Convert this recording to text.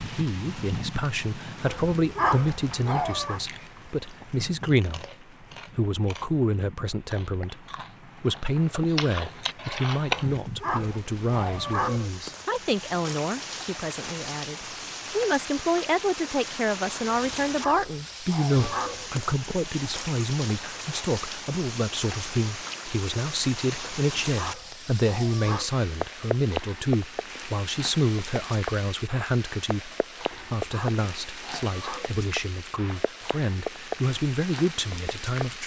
He, in his passion, had probably omitted to notice this, but Mrs. Greenow, who was more cool in her present temperament, was painfully aware that he might not be able to rise with ease. "I think, Elinor," she presently added, "we must employ Edward to take care of us in our return to Barton." "Do you know, I've come quite to despise money and stock and all that sort of thing." He was now seated in a chair, and there he remained silent for a minute or two, while she smoothed her eyebrows with her handkerchief, after her last slight ebullition of grief. "A friend who has been very good to me at a time of